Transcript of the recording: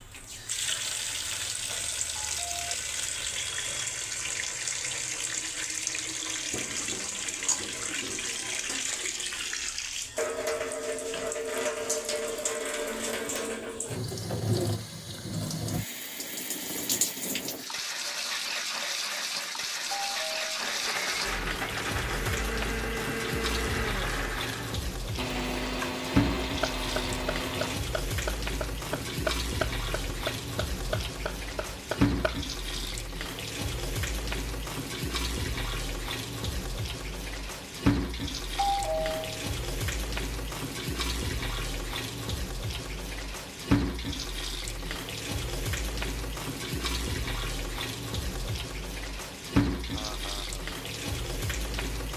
(no speech)